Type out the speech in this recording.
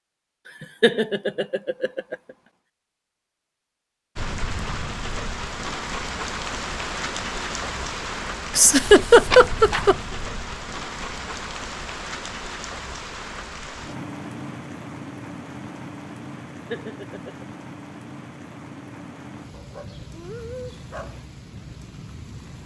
(no speech)